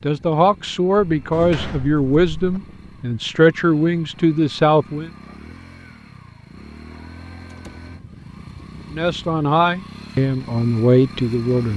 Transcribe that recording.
Does the hawk soar because of your wisdom and stretch her wings to the south wind? Nest on high and on the way to the wilderness.